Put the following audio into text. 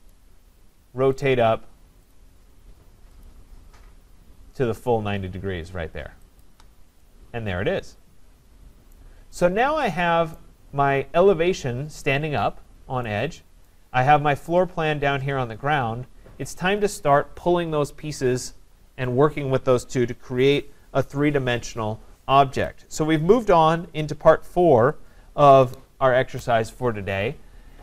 rotate up to the full 90 degrees right there. And there it is. So now I have my elevation standing up on edge. I have my floor plan down here on the ground. It's time to start pulling those pieces and working with those two to create a three-dimensional object. So we've moved on into part 4 of our exercise for today.